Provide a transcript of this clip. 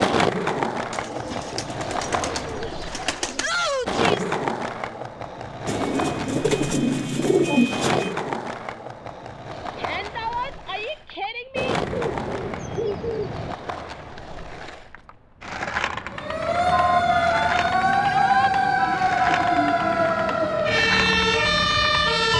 (no speech)